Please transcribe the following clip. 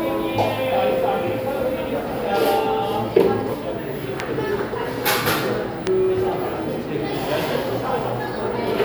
(no speech)